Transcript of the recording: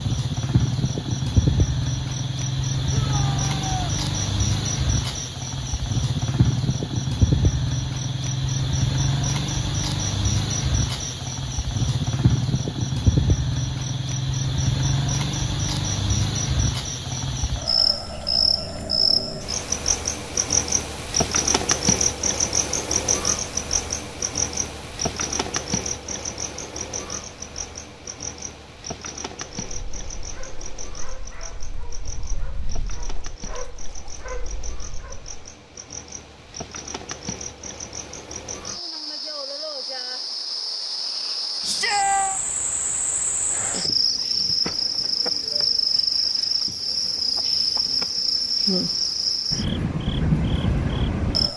(no speech)